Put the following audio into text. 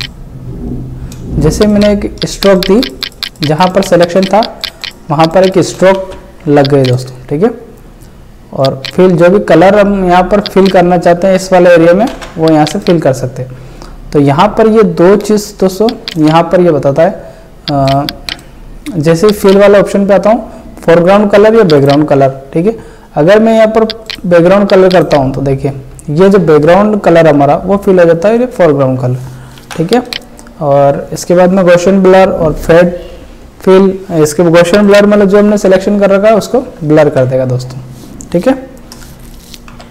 जैसे मैंने एक स्ट्रोक दी, जहाँ पर सिलेक्शन था वहाँ पर एक स्ट्रोक लग गए दोस्तों, ठीक है। और फिल जो भी कलर हम यहाँ पर फिल करना चाहते हैं इस वाले एरिया में, वो यहाँ से फिल कर सकते हैं। तो यहाँ पर ये दो चीज़ दोस्तों यहाँ पर ये बताता है, जैसे फिल वाला ऑप्शन पे आता हूँ, फोरग्राउंड कलर या बैकग्राउंड कलर, ठीक है। अगर मैं यहाँ पर बैकग्राउंड कलर करता हूँ तो देखिए ये जो बैकग्राउंड कलर हमारा वो फिल हो जाता है, ये फोरग्राउंड कलर, ठीक है। और इसके बाद में गॉसियन ब्लर और फेड फिल, इसके गॉसियन ब्लर मतलब जो हमने सिलेक्शन कर रखा है उसको ब्लर कर देगा दोस्तों, ठीक है।